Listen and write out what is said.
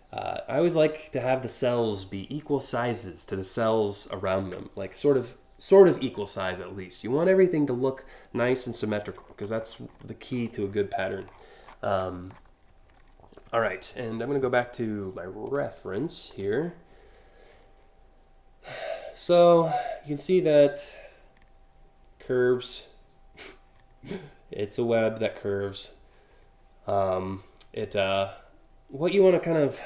I always like to have the cells be equal sizes to the cells around them, like sort of equal size at least. You want everything to look nice and symmetrical because that's the key to a good pattern. All right, and I'm going to go back to my reference here. So you can see that curves. It's a web that curves. What you want to kind of